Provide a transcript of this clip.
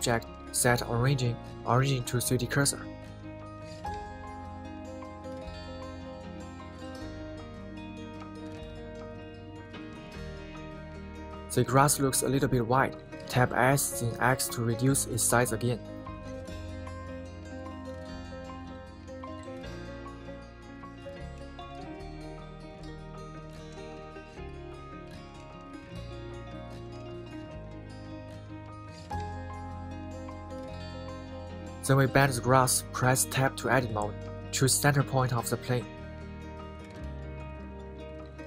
object set origin to 3D cursor. The grass looks a little bit wide. Tap S then X to reduce its size again. Then we bend the grass, press Tab to edit mode, choose center point of the plane.